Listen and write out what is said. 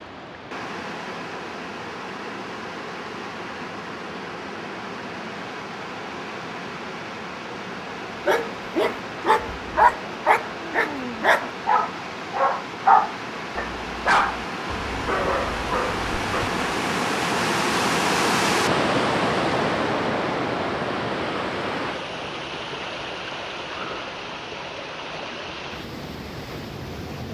(no speech)